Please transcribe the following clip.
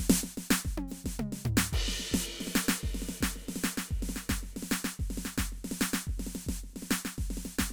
(no speech)